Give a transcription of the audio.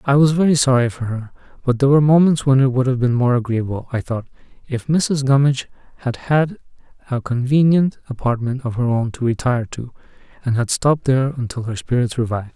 I was very sorry for her, but there were moments when it would have been more agreeable, I thought, if Mrs. Gummidge had had a convenient apartment of her own to retire to, and had stopped there until her spirits revived.